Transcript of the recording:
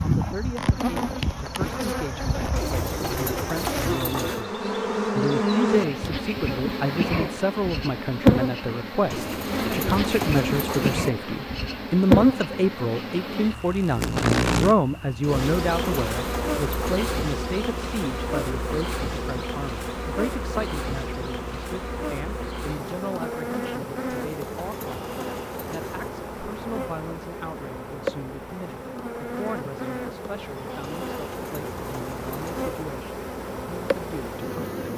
On the 30th of May, the first engagement took place between the French and Roman troops, and in a few days subsequently I visited several of my countrymen at their request, to concert measures for their safety. In the month of April 1849, Rome, as you are no doubt aware, was placed in a state of siege by the approach of the French army. Great excitement naturally existed, and, in the general apprehension which pervaded all classes, that acts of personal violence and outrage would soon be committed. The foreign resident especially found himself placed in an alarming situation. He was subdued to confidence.